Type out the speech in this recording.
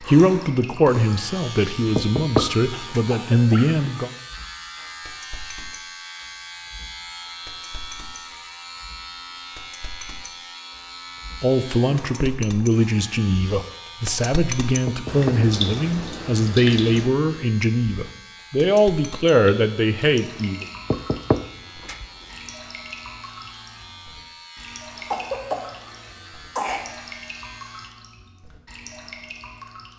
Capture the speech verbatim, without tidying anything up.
He wrote to the court himself that he was a monster, but that in the end God... all philanthropic and religious Geneva. The savage began to earn his living as a day laborer in Geneva. They all declare that they hate evil.